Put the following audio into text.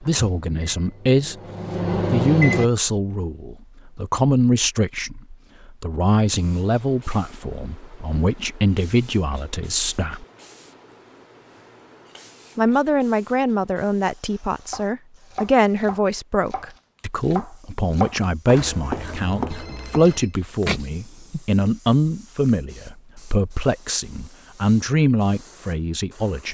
This organism is the universal rule, the common restriction, the rising level platform on which individualities stand. My mother and my grandmother own that teapot, sir. Again, her voice broke. The article upon which I base my account floated before me in an unfamiliar, perplexing and dreamlike phraseology.